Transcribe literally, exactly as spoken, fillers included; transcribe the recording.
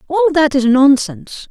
All that is nonsense.